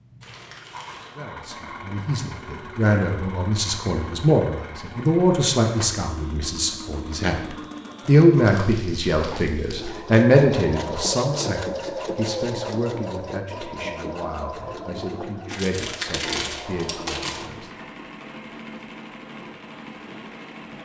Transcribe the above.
Various Captain Heaslip ran over while Mrs. Corley was moralizing, and the water slightly scalded Mrs. Corley's hand. The old man bit his yellow fingers and meditated for some seconds, his face working with agitation the while, as if he dreaded something big or important.